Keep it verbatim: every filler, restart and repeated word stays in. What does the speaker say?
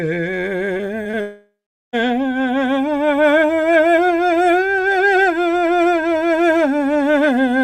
(no speech)